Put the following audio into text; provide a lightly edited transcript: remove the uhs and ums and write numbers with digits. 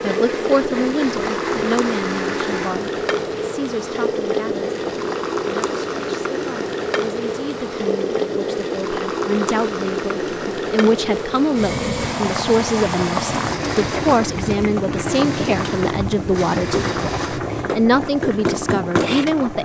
They looked forth from the window, but no man now showed light. Caesar's capital gathered together, and outstretched their army. It was indeed the canoe of which the boat had undoubtedly broken, and which had come alone from the sources of the north side. The course examined with the same care from the edge of the water to the cliff, and nothing could be discovered even with the